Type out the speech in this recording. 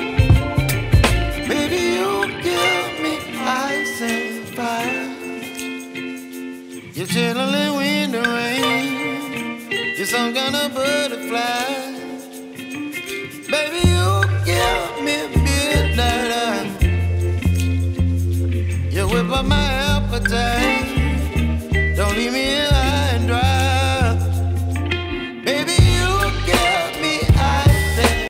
Baby, you give me ice and fire. You're chilling in the rain. You're some kind of butterfly. Baby, you give me midnight. You whip up my appetite. Don't leave me here high and dry. Baby, you give me ice and